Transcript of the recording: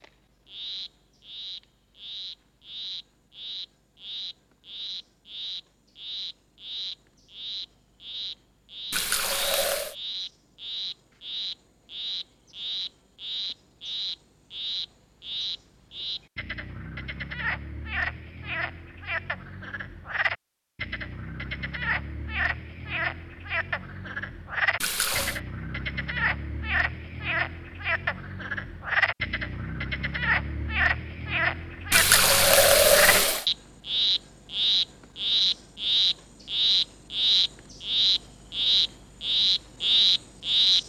(no speech)